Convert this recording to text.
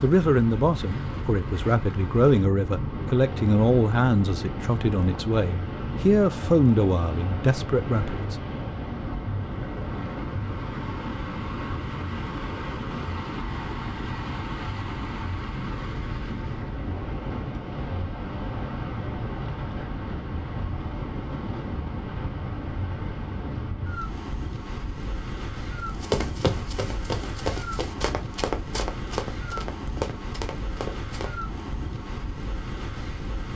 The river in the bottom, for it was rapidly growing a river, collecting on all hands as it trotted on its way, here foamed a while in desperate rapids.